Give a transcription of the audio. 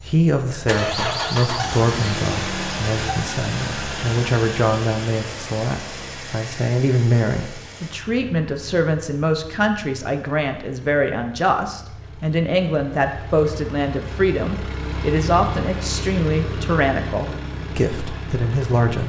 He of the seraphim most absorbed in God, Moses and Samuel, and whichever John thou mayest select, I say, and even Mary. The treatment of servants in most countries, I grant, is very unjust, and in England, that boasted land of freedom, it is often extremely tyrannical. Gift that in his largesse